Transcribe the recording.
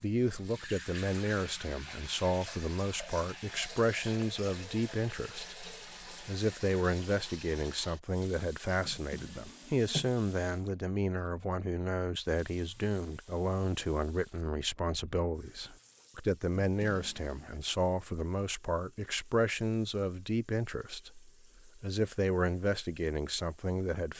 The youth looked at the men nearest him and saw, for the most part, expressions of deep interest, as if they were investigating something that had fascinated them. He assumed, then, the demeanor of one who knows that he is doomed alone to unwritten responsibilities. He looked at the men nearest him and saw, for the most part, expressions of deep interest, as if they were investigating something that had